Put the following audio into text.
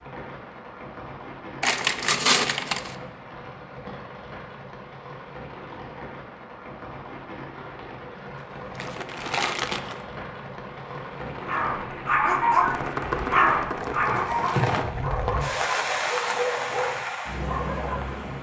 (no speech)